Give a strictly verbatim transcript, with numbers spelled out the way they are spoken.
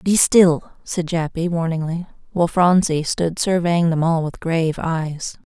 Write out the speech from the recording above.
"Be still," said Jappy warningly, while Phronsie stood surveying them all with grave eyes.